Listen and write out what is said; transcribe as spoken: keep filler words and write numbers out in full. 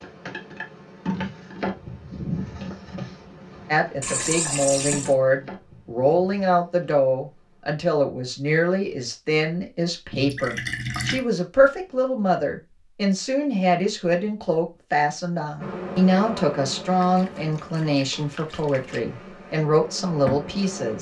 At the big molding board, rolling out the dough until it was nearly as thin as paper. She was a perfect little mother, and soon had his hood and cloak fastened on. He now took a strong inclination for poetry and wrote some little pieces.